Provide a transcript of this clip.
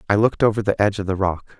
I looked over the edge of the rock.